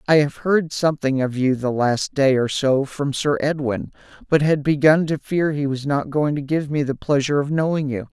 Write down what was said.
I have heard something of you the last day or so from Sir Edwin, but had begun to fear he was not going to give me the pleasure of knowing you.